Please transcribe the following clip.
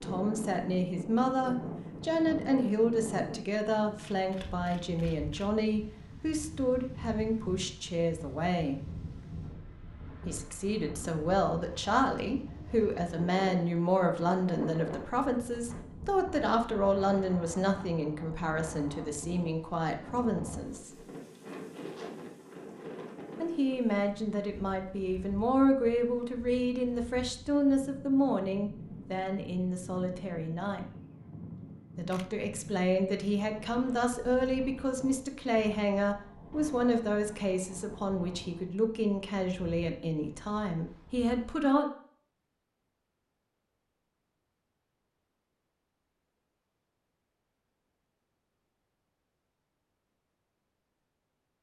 Tom sat near his mother. Janet and Hilda sat together, flanked by Jimmy and Johnny, who stood having pushed chairs away. He succeeded so well that Charlie, who as a man knew more of London than of the provinces, thought that after all London was nothing in comparison to the seeming quiet provinces. And he imagined that it might be even more agreeable to read in the fresh stillness of the morning than in the solitary night. The doctor explained that he had come thus early because Mr. Clayhanger was one of those cases upon which he could look in casually at any time. He had put on